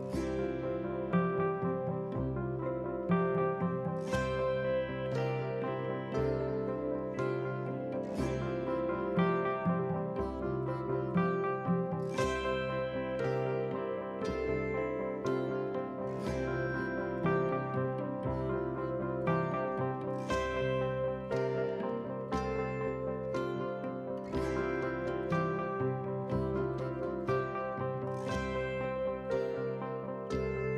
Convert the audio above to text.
(no speech)